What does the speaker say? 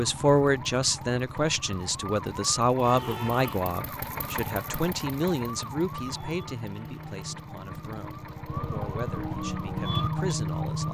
was forward just then a question as to whether the Sawab of Maiguab should have 20 millions of rupees paid to him and be placed upon a throne, or whether he should be kept in prison all his life.